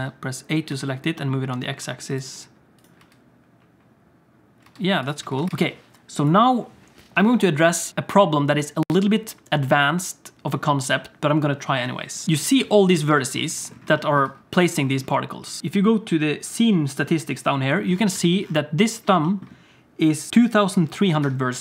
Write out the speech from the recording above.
Press A to select it and move it on the x-axis. Yeah, that's cool. Okay, so now I'm going to address a problem that is a little bit advanced of a concept, but I'm going to try anyways. You see all these vertices that are placing these particles. If you go to the scene statistics down here, you can see that this thumb is 2,300 vertices.